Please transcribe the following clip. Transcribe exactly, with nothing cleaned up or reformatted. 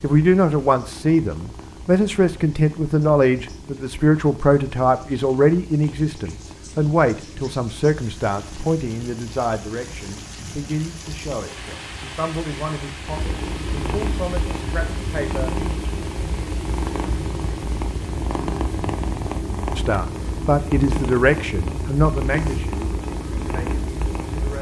If we do not at once see them, let us rest content with the knowledge that the spiritual prototype is already in existence, and wait till some circumstance pointing in the desired direction begins to show itself. He fumbled in one of his pockets and pulled from it a scrap of paper. Start. But it is the direction and not the magnitude